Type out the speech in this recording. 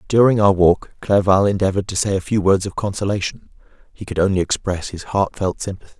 During our walk, Clerval endeavoured to say a few words of consolation. He could only express his heartfelt sympathy.